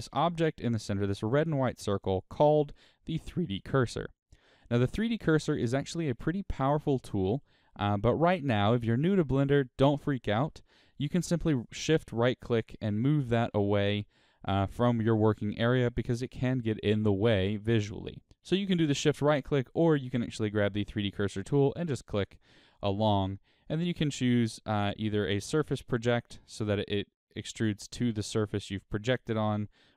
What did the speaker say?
this object in the center, this red and white circle called the 3D cursor. Now the 3D cursor is actually a pretty powerful tool, but right now, if you're new to Blender, don't freak out. You can simply shift right click and move that away from your working area because it can get in the way visually. So you can do the shift right click, or you can actually grab the 3D cursor tool and just click along, and then you can choose either a surface project so that it extrudes to the surface you've projected on,